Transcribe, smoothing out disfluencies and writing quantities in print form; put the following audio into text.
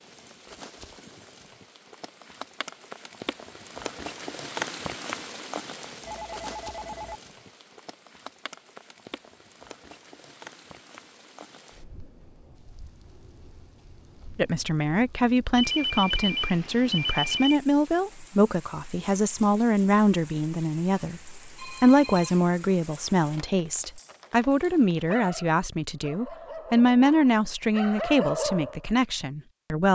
Mr. Merrick, have you plenty of competent printers and pressmen at Millville? Mocha coffee has a smaller and rounder bean than any other, and likewise a more agreeable smell and taste. I've ordered a meter, as you asked me to do, and my men are now stringing the cables to make the connection. Well,